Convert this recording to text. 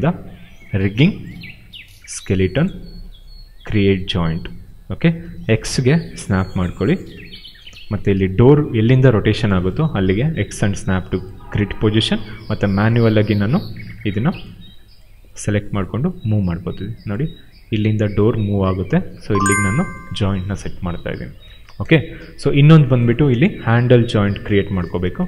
the rigging skeleton create joint. Okay ಎಕ್ಸ್ಗೆ snap ಮಾಡ್ಕೊಳ್ಳಿ ಮತ್ತು ಇಲ್ಲಿ ಡೋರ್ ಎಲ್ಲಿಂದ ರೊಟೇಷನ್ ಆಗುತ್ತೋ ಅಲ್ಲಿಗೆ X and snap to grid position ಮತ್ತು ಮ್ಯಾನ್ಯುವಲಾಗಿ ನಾನು ಇದನ್ನು ಸೆಲೆಕ್ಟ್ ಮಾಡಿಕೊಂಡು ಮೂವ್ ಮಾಡ್ಕೋತೀವಿ. ನೋಡಿ ಇಲ್ಲಿಂದ ಡೋರ್ ಮೂವ್ ಆಗುತ್ತೆ. ಸೊ ಇಲ್ಲಿಗೆ ನಾನು ಜಾಯಿಂಟ್ನ ಸೆಟ್ ಮಾಡ್ತಾಯಿದ್ದೀನಿ. ಓಕೆ ಸೊ ಇನ್ನೊಂದು ಬಂದುಬಿಟ್ಟು ಇಲ್ಲಿ ಹ್ಯಾಂಡಲ್ ಜಾಯಿಂಟ್ ಕ್ರಿಯೇಟ್ ಮಾಡ್ಕೋಬೇಕು.